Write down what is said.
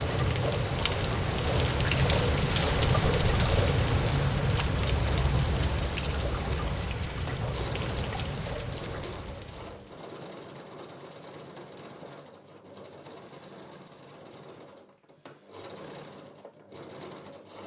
(no speech)